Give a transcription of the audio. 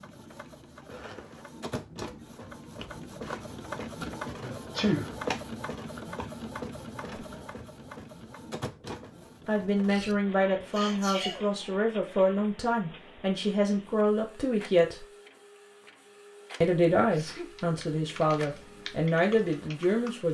2. I've been measuring by that farmhouse across the river for a long time, and she hasn't crawled up to it yet. Neither did I, answered his father, and neither did the Germans for